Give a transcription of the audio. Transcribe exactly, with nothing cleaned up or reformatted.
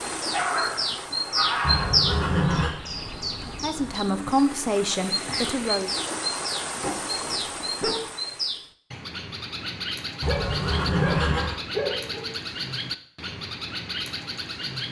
Pleasant hum of conversation that arose.